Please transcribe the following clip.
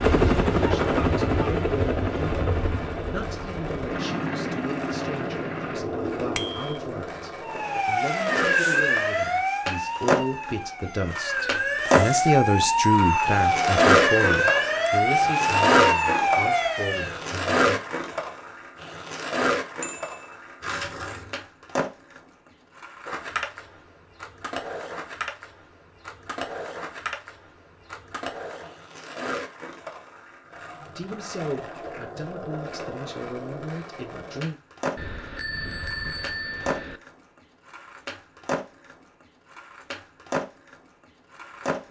Not in directions to make the stranger present God outright, and let him take it away with him, as all bit the dust. And as the others drew back at their corner, Ulysses and Helen rushed forward. He himself had done what the measure remembered in a dream.